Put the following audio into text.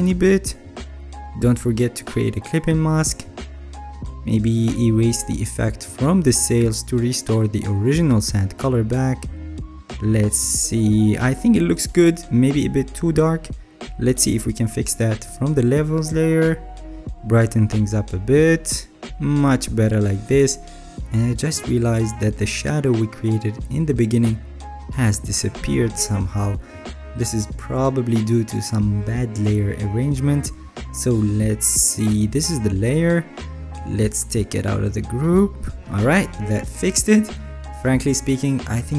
tiny bit. Don't forget to create a clip-in mask. Maybe erase the effect from the sails to restore the original sand color back. Let's see, I think it looks good, maybe a bit too dark. Let's see if we can fix that from the levels layer. Brighten things up a bit, much better like this. And I just realized that the shadow we created in the beginning has disappeared somehow. This is probably due to some bad layer arrangement. So let's see, this is the layer. Let's take it out of the group. Alright, that fixed it. Frankly speaking, I think